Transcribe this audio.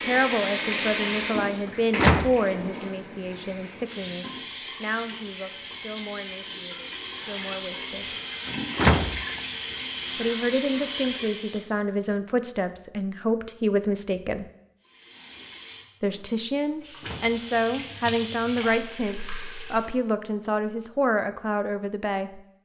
Terrible as his brother Nikolai had been before in his emaciation and sickliness, now he looked still more emaciated, still more wasted. But he heard it indistinctly through the sound of his own footsteps and hoped he was mistaken. "There's Titian?" And so, having found the right tint, up he looked and saw to his horror a cloud over the bay.